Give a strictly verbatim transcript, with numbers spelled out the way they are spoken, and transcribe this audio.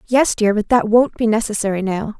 Yes, dear, but that won't be necessary now.